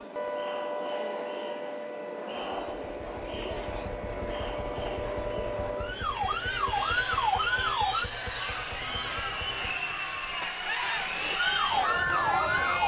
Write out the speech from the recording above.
(no speech)